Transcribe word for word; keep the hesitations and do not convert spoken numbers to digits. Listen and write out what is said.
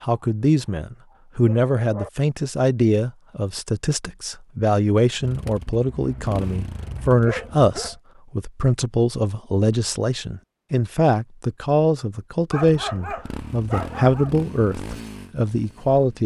How could these men, who never had the faintest idea of statistics, valuation, or political economy, furnish us with principles of legislation? In fact, the cause of the cultivation of the habitable earth, of the equality